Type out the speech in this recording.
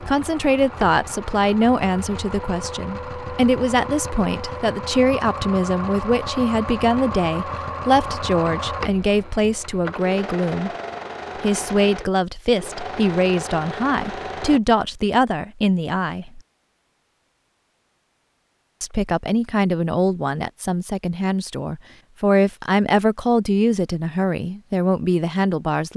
Concentrated thought supplied no answer to the question, and it was at this point that the cheery optimism with which he had begun the day left George and gave place to a gray gloom. His suede-gloved fist he raised on high to dot the other in the eye. Pick up any kind of an old one at some second-hand store, for if I'm ever called to use it in a hurry, there won't be the handlebars